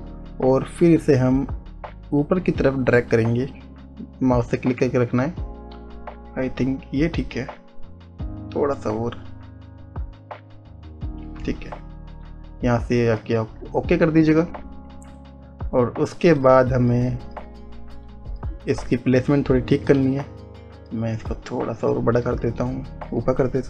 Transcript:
और फिर इसे हम ऊपर की तरफ ड्रैग करेंगे। माउस से क्लिक करके रखना है। आई थिंक ये ठीक है, थोड़ा सा और ठीक है। यहाँ से आके ओके कर दीजिएगा। और उसके बाद हमें इसकी प्लेसमेंट थोड़ी ठीक करनी है। मैं इसको थोड़ा सा और बड़ा कर देता हूँ, ऊपर कर देता